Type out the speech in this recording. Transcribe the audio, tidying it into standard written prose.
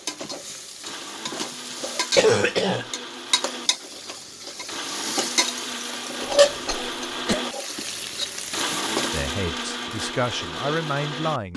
Their heads, discussion. I remained lying.